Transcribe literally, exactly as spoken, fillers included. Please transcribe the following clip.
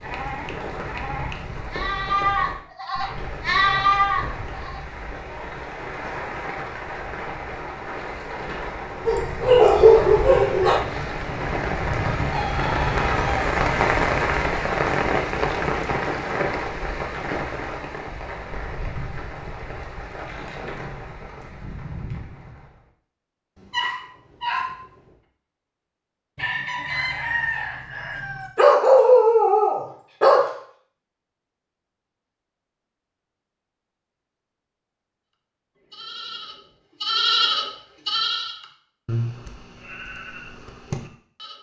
(no speech)